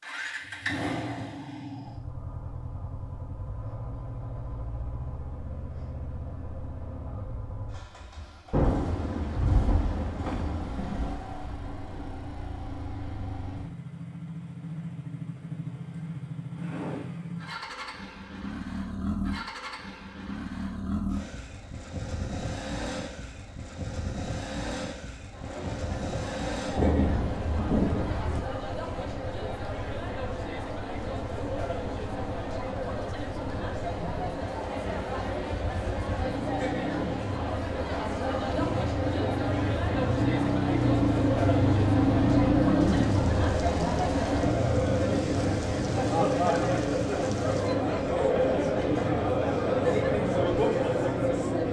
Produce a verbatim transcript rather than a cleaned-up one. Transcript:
(no speech)